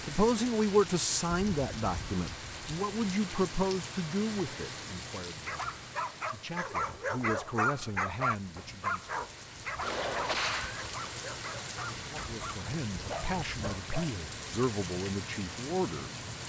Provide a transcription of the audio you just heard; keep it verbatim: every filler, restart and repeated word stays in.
Supposing we were to sign that document, what would you propose to do with it? Inquired the, the chaplain, who was caressing the hand which had been struck. What was for him a passionate appeal, observable in the chief warder.